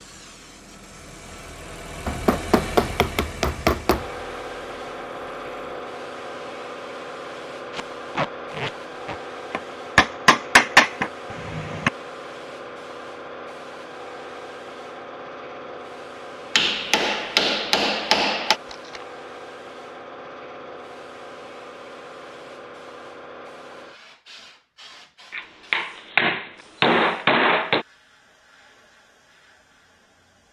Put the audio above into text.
(no speech)